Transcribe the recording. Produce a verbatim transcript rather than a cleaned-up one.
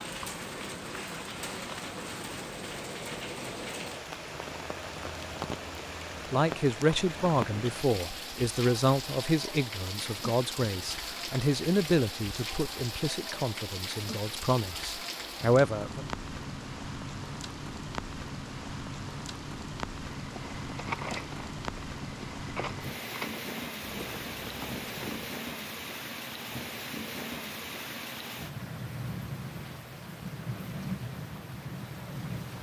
Like his wretched bargain before, is the result of his ignorance of God's grace and his inability to put implicit confidence in God's promise. However,